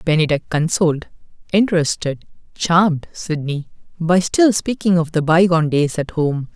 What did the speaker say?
Benedek consoled, interested, charmed Sydney by still speaking of the bygone days at home